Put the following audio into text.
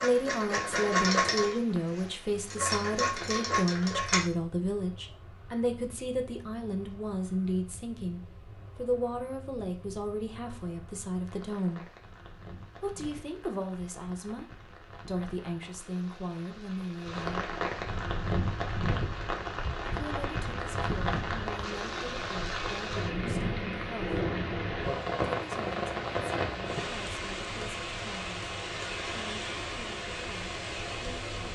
Lady Aurex led them to a window which faced the solid great dome which covered all the village, and they could see that the island was indeed sinking, for the water of the lake was already halfway up the side of the dome. "What do you think of all this, Ozma?" Dorothy anxiously inquired when they were alone. The lady took his cue and ran out of the earth gradually restoring the health.